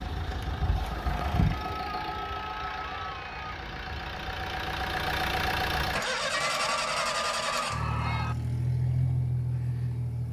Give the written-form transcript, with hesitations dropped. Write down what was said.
(no speech)